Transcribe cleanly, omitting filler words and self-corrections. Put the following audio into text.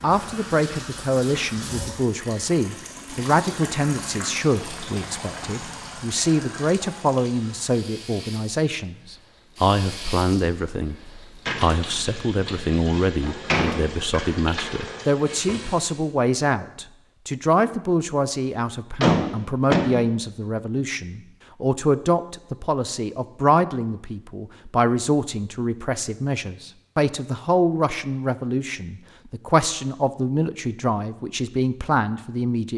After the break of the coalition with the bourgeoisie, the radical tendencies should, we expected, receive a greater following in the Soviet organisations. I have planned everything. I have settled everything already with their besotted master. There were two possible ways out: to drive the bourgeoisie out of power and promote the aims of the revolution, or to adopt the policy of bridling the people by resorting to repressive measures. The fate of the whole Russian revolution, the question of the military drive which is being planned for the immediate